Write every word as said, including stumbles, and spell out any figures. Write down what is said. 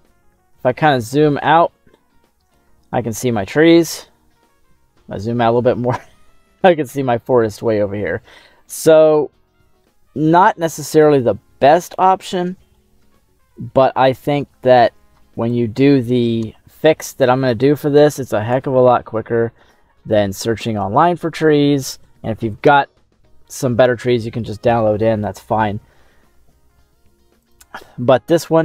If I kind of zoom out, I can see my trees. If I zoom out a little bit more, I can see my forest way over here. So, not necessarily the best option, but I think that when you do the fix that I'm going to do for this, it's a heck of a lot quicker than searching online for trees. And if you've got some better trees you can just download in, that's fine. But this one